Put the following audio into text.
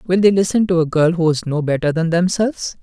Will they listen to a girl who is no better than themselves?